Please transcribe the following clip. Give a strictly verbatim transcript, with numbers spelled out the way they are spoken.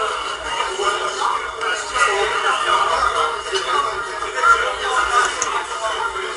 (no speech)